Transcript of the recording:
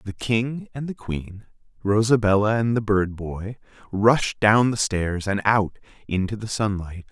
The king and the queen, Rosabella and the bird boy, rushed down the stairs and out into the sunlight